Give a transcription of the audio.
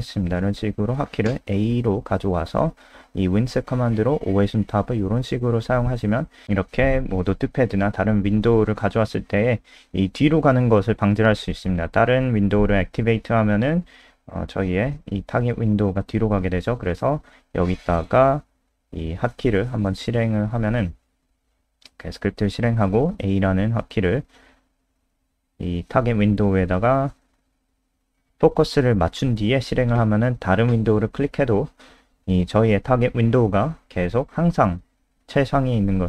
했습니다. 이런 식으로 하키를 A로 가져와서 이 winset 커맨드로 always tab을 이런 식으로 사용하시면 이렇게 뭐 노트패드나 다른 윈도우를 가져왔을 때 이 뒤로 가는 것을 방지할 수 있습니다. 다른 윈도우를 액티베이트 하면은 저희의 이 타깃 윈도우가 뒤로 가게 되죠. 그래서 여기다가 이 핫키를 한번 실행을 하면은 스크립트를 실행하고 A라는 핫키를 이 타깃 윈도우에다가 포커스를 맞춘 뒤에 실행을 하면은 다른 윈도우를 클릭해도 이 저희의 타깃 윈도우가 계속 항상 최상위에 있는